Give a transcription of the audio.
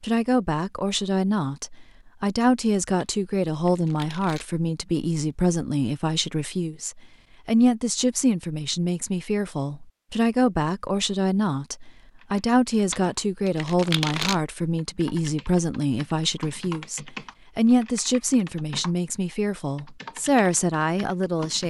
Should I go back, or should I not? I doubt he has got too great a hold in my heart for me to be easy presently if I should refuse. And yet this gypsy information makes me fearful. Should I go back, or should I not? I doubt he has got too great a hold in my heart for me to be easy presently if I should refuse. And yet this gypsy information makes me fearful. Sir, said I, a little ashamed.